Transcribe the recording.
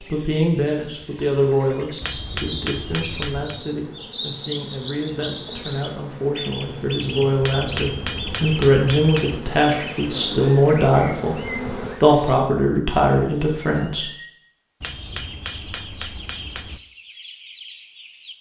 But being banished with the other royalists to a distance from that city and seeing every event turn out unfortunately for his royal master and threaten him with a catastrophe still more direful, thought proper to retire into France.